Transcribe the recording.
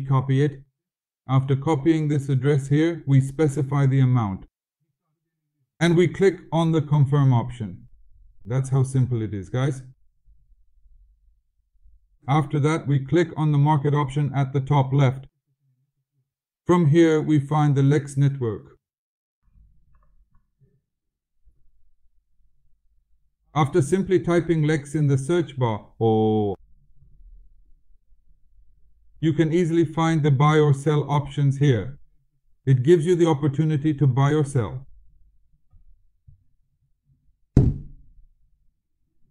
copy it. After copying this address here, we specify the amount and we click on the confirm option. That's how simple it is, guys. After that, we click on the market option at the top left. From here, we find the Lex network. After simply typing Lex in the search bar, you can easily find the buy or sell options here. It gives you the opportunity to buy or sell.